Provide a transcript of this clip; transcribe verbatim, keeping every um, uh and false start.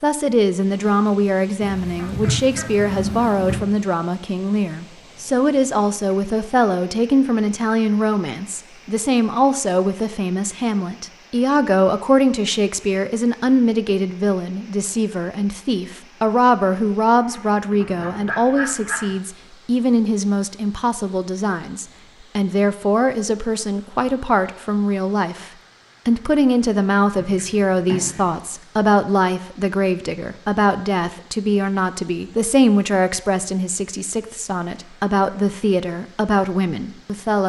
Thus it is in the drama we are examining, which Shakespeare has borrowed from the drama King Lear. So it is also with Othello, taken from an Italian romance. The same also with the famous Hamlet. Iago, according to Shakespeare, is an unmitigated villain, deceiver, and thief, a robber who robs Roderigo and always succeeds even in his most impossible designs, and therefore is a person quite apart from real life. And putting into the mouth of his hero these thoughts, about life, the gravedigger, about death, to be or not to be, the same which are expressed in his sixty-sixth sonnet, about the theatre, about women, Othello